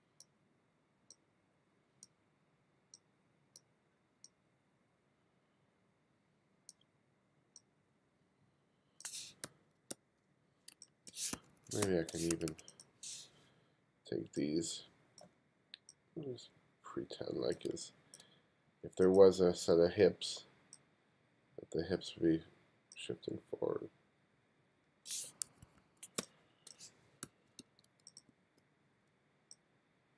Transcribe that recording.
Maybe I can even take these. Just pretend like if there was a set of hips, that the hips would be shifting forward.